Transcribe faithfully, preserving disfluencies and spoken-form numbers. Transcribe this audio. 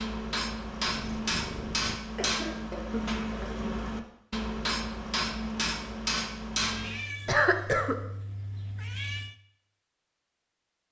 (no speech)